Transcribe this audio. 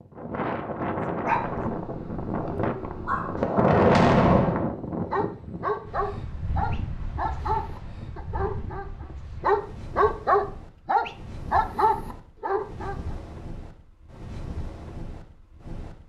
(no speech)